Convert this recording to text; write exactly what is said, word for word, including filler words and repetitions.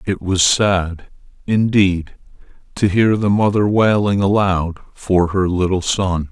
It was sad, indeed, to hear the mother wailing aloud for her little son.